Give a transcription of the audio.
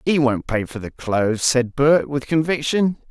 "He won't pay for the clothes," said Bert with conviction.